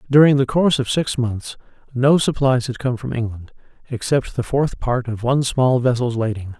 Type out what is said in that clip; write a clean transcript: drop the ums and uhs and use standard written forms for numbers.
During the course of 6 months, no supplies had come from England, except the 4th part of one small vessel's lading.